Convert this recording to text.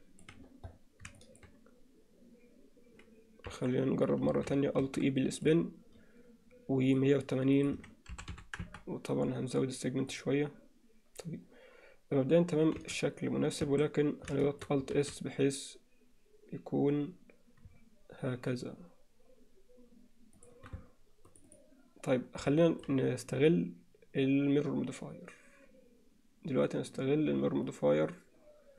خلينا نجرب مرة تانية Alt E بالسبين و180، وطبعا هنزود السيجمنت شوية. طيب مبدئيا تمام الشكل مناسب، ولكن هنضغط Alt S بحيث يكون هكذا. طيب خلينا نستغل الميرور موديفاير دلوقتي. نستغل الميرور موديفاير